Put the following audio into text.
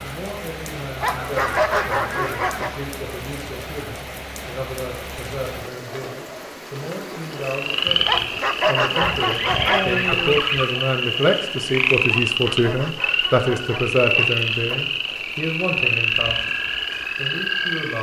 Unfortunately, man neglects to seek what is useful to him, that is, to preserve his own being. He is wanting in fact.